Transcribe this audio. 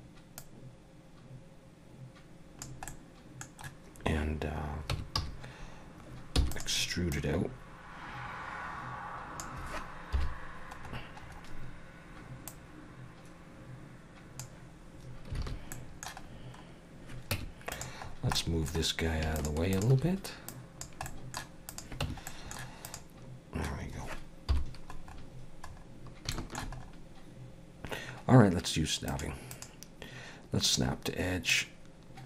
and extrude it out. Let's move this guy out of the way a little bit. There we go. All right, let's do snapping. Let's snap to edge.